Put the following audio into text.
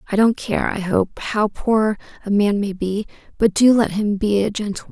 I don't care, I hope, how poor a man may be, but do let him be a gentleman.